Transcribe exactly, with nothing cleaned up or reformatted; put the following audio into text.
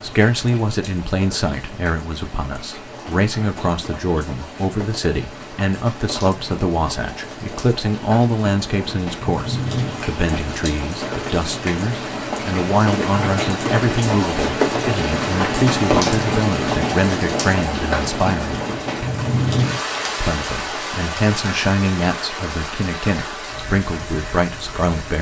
Scarcely was it in plain sight ere it was upon us, racing across the Jordan, over the city, and up the slopes of the Wasatch, eclipsing all the landscapes in its course, the bending trees, the dust streamers, and the wild onrush of everything movable, giving it an appreciable visibility that rendered it grand and inspiring. Plentiful and handsome shining mats of the kinnikinick, sprinkled with bright scarlet berries,